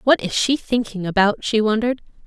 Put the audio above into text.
What is she thinking about, she wondered.